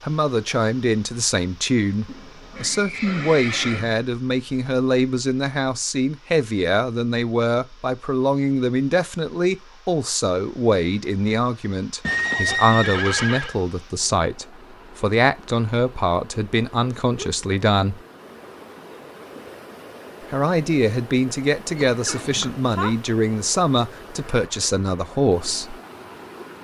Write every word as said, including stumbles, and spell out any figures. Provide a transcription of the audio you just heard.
Her mother chimed in to the same tune. A certain way she had of making her labours in the house seem heavier than they were by prolonging them indefinitely also weighed in the argument. His ardour was nettled at the sight, for the act on her part had been unconsciously done. Her idea had been to get together sufficient money during the summer to purchase another horse.